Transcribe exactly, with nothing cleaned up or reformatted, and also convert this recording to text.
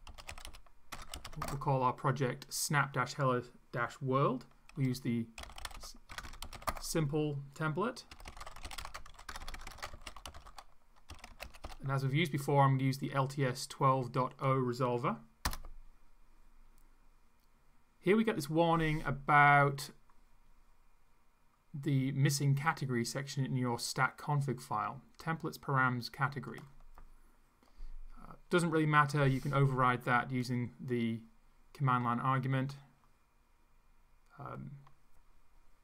We'll call our project snap-hello-world. We'll use the simple template. And as we've used before, I'm going to use the L T S twelve point oh resolver. Here we get this warning about the missing category section in your stat config file, templates params category. Uh, doesn't really matter, you can override that using the command line argument. Um,